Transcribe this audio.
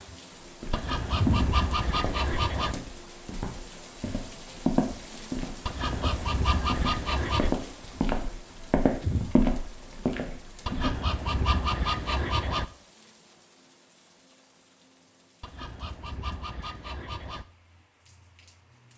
(no speech)